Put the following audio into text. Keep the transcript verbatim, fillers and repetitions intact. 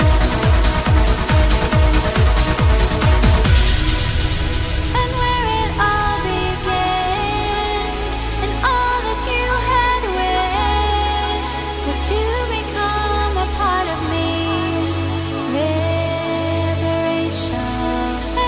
(no speech)